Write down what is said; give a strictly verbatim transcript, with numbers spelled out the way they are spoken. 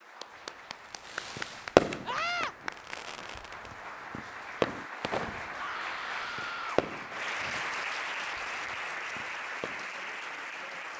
(no speech)